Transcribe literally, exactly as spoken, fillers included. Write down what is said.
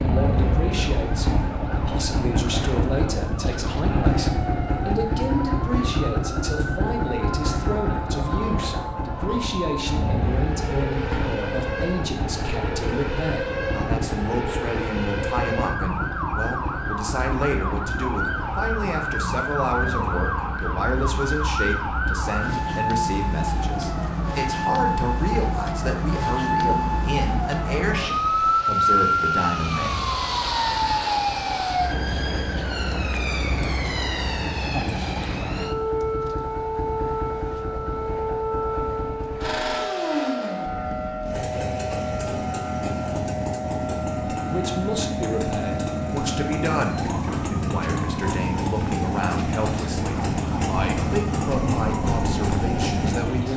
Learned appreciates, possibly is restored later and takes a high place, and again depreciates until finally it is thrown out of use. Depreciation and rent-earning power of agents kept in repair. Now that some rope's ready and we'll tie him up and, well, we'll decide later what to do with him. Finally, after several hours of work, the wireless was in shape to send and receive messages. It's hard to realize that we are really in an airship, observed the Diamond Man. Which must be repaired. What's to be done? Inquired Mister Dane, looking around helplessly. I think from my observations that we will